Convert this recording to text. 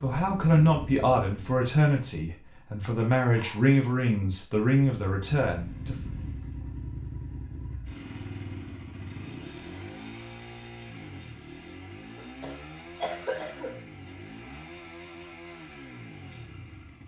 For how can I not be ardent for eternity, and for the marriage ring of rings, the ring of the return?